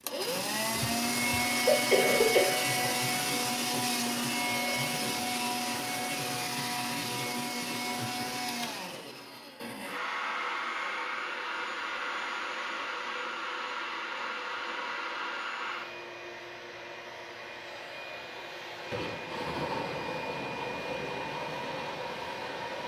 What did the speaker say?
(no speech)